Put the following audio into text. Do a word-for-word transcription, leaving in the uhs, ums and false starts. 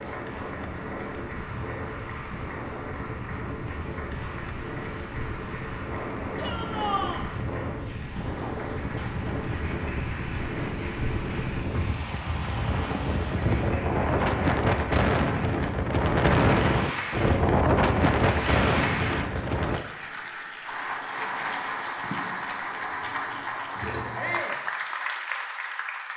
(no speech)